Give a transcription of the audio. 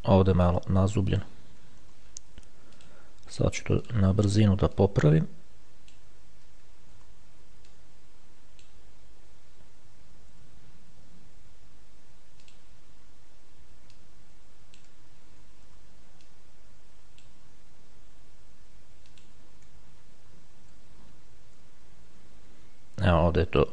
ovdje malo nazubljen. Sad ću to na brzinu da popravim. Evo, ovdje je to